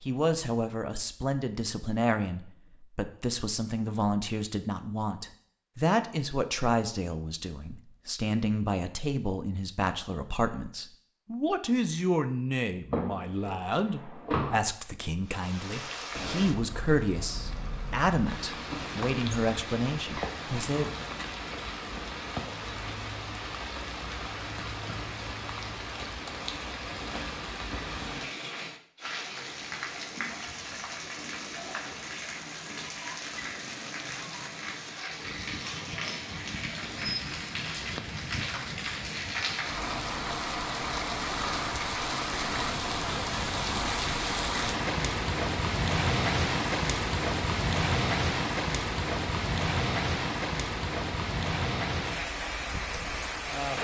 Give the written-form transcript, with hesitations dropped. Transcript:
He was, however, a splendid disciplinarian, but this was something the volunteers did not want. That is what Trysdale was doing, standing by a table in his bachelor apartments. "What is your name, my lad?" asked the king kindly. He was courteous, adamant, waiting her explanation.